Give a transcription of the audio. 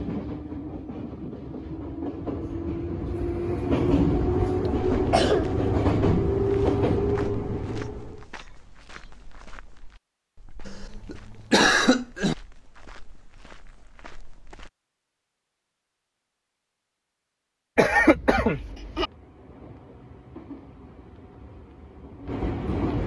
(no speech)